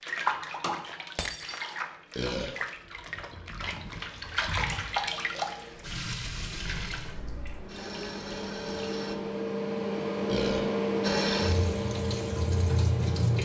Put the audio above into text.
(no speech)